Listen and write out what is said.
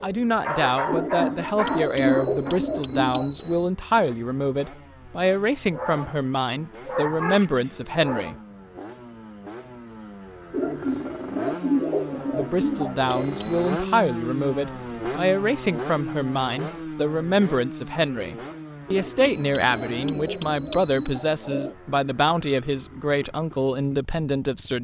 I do not doubt but that the healthier air of the Bristol Downs will entirely remove it, by erasing from her mind the remembrance of Henry. The Bristol Downs will entirely remove it, by erasing from her mind the remembrance of Henry. The estate near Aberdeen, which my brother possesses by the bounty of his great uncle, independent of Sir